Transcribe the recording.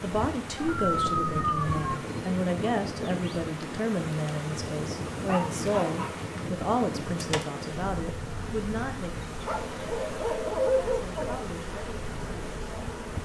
The body too goes to the making of man, and when a guest, everybody determined the man in this case, or the soul, with all its princely thoughts about it, would not make it.